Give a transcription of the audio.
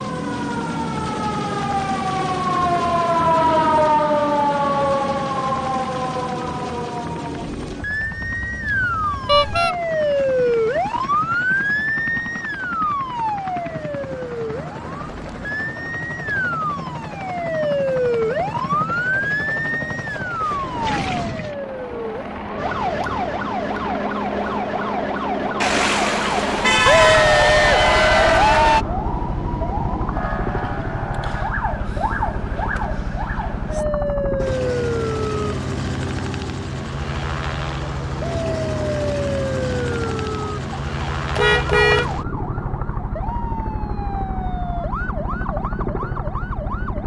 (no speech)